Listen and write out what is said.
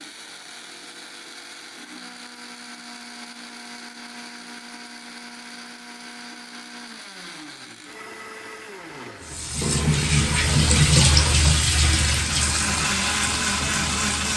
(no speech)